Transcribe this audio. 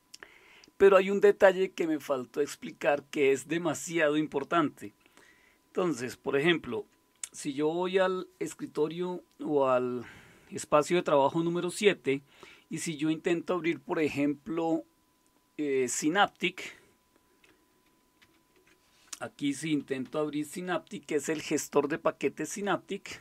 Pero hay un detalle que me faltó explicar que es demasiado importante. Entonces, por ejemplo, si yo voy al escritorio o al espacio de trabajo número 7 y si yo intento abrir, por ejemplo, Synaptic, aquí si intento abrir Synaptic, que es el gestor de paquetes Synaptic,